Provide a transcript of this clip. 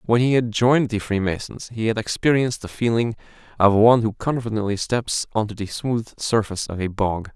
When he had joined the Freemasons, he had experienced the feeling of one who confidently steps onto the smooth surface of a bog.